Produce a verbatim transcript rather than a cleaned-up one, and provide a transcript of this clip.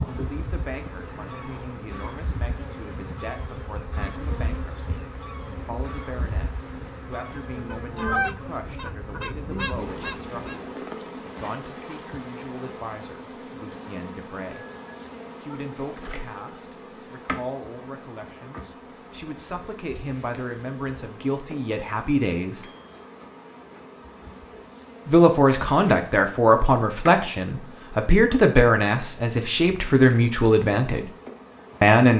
We believe the banker, contemplating the enormous magnitude of his debt before the phantom of bankruptcy, followed the Baroness, who, after being momentarily crushed under the weight of the blow which had struck her, had gone to seek her usual adviser, Lucienne de Bray. She would invoke the past, recall old recollections. She would supplicate him by the remembrance of guilty yet happy days. Villefort's conduct, therefore, upon reflection, appeared to the Baroness as if shaped for their mutual advantage. Man and